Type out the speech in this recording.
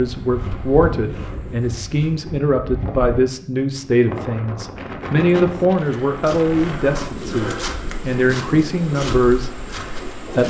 were thwarted and his schemes interrupted by this new state of things. Many of the foreigners were utterly destitute, and their increasing numbers at